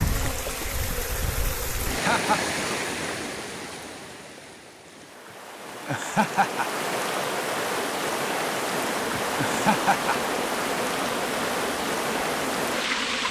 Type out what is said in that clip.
(no speech)